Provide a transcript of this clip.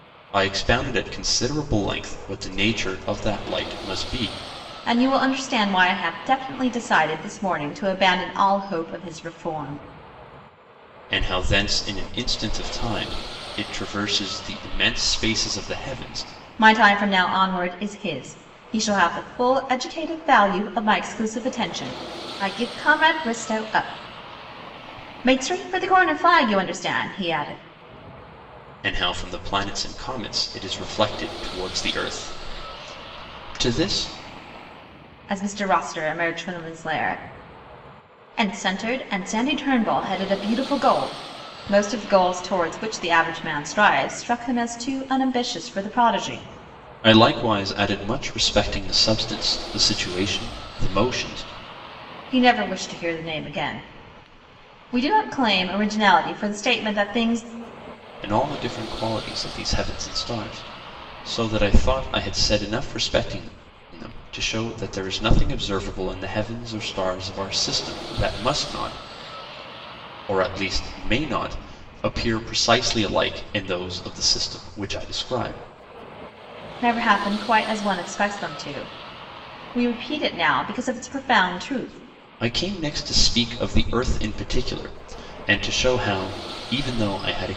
I expounded at considerable length what the nature of that light must be. And you will understand why I have definitely decided this morning to abandon all hope of his reform. And how thence in an instant of time it traverses the immense spaces of the heavens. My time from now onward is his. He shall have the full educative value of my exclusive attention. I give Comrade Bristow up. Make straight for the corner flag, you understand, he added. And how from the planets and comets it is reflected towards the earth. To this, as Mr. Rossiter emerged from his lair, and centered and Sandy Turnbull headed a beautiful goal. Most of the goals towards which the average man strives struck him as too unambitious for the prodigy. I likewise added much respecting the substance, the situation, the motions. He never wished to hear the name again. We do not claim originality for the statement that things and all the different qualities of these heavens and stars, so that I thought I had said enough respecting them to show that there is nothing observable in the heavens or stars of our system that must not, or at least may not, appear precisely alike in those of the system which I describe. Never happened quite as one expects them to. We repeat it now because of its profound truth. I came next to speak of the earth in particular, and to show how, even though I had